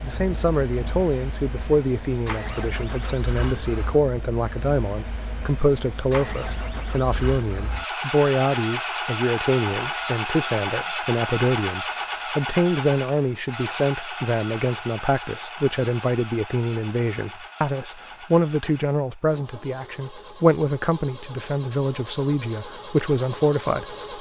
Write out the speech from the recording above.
The same summer, the Aetolians, who before the Athenian expedition had sent an embassy to Corinth and Lacedaemon, composed of Telephus, an Ophionian, Boreades, a Eurytanian, and Pisander, an Apodotian, obtained that an army should be sent them against Naupactus, which had invited the Athenian invasion. Attis, one of the two generals present at the action, went with a company to defend the village of Soligia, which was unfortified.